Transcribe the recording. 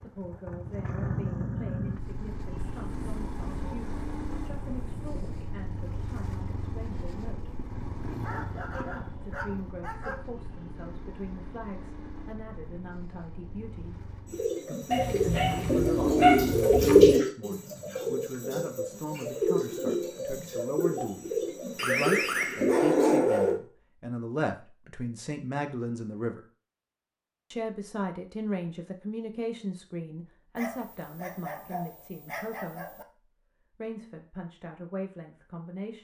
The poor girl there had been plain insignificant stuff long past use, struck an extraordinary and for the time unexplainable note. The dream growths had forced themselves between the flags and added an untidy beauty. Which was that of the storm of the counterscarp betwixt the lower Doubs, to the right and Cape St. Andrew, and on the left between St. Magdalen's and the river. Chair beside it in range of the communication screen, and sat down with Mike and Mitzi and Coco. Rainsford punched out a wavelength combination.